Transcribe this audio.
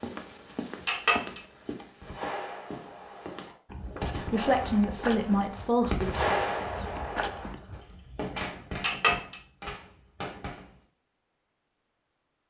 reflecting that Philip might falsely